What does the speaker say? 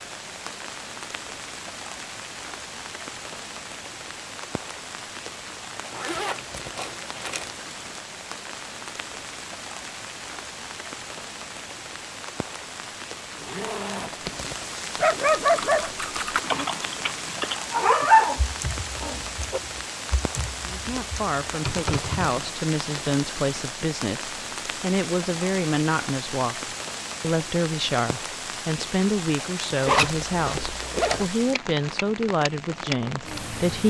Far from Peggy's house to Mrs. Dunn's place of business, and it was a very monotonous walk. He left Derbyshire and spent a week or so at his house, for he had been so delighted with Jane that he